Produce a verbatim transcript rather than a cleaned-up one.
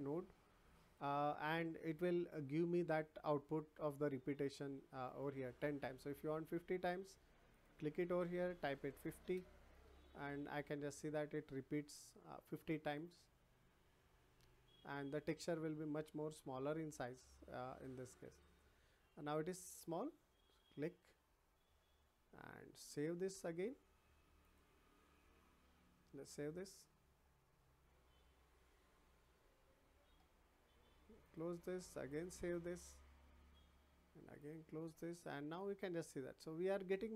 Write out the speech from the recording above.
node, uh, and it will uh, give me that output of the repetition uh, over here ten times. So if you want fifty times, click it over here, type it fifty, and I can just see that it repeats uh, fifty times, and the texture will be much more smaller in size uh, in this case. And now it is small. Click and save this again. Let's save this, close this, again save this, and again close this, and now we can just see that. So we are getting